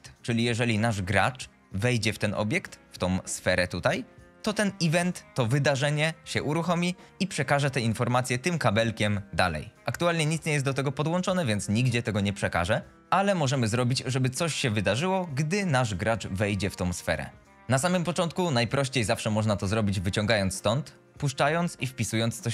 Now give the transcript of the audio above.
Czyli jeżeli nasz gracz wejdzie w ten obiekt, w tą sferę tutaj, to ten event, to wydarzenie się uruchomi i przekaże te informacje tym kabelkiem dalej. Aktualnie nic nie jest do tego podłączone, więc nigdzie tego nie przekaże, ale możemy zrobić, żeby coś się wydarzyło, gdy nasz gracz wejdzie w tą sferę. Na samym początku najprościej zawsze można to zrobić wyciągając stąd, puszczając i wpisując coś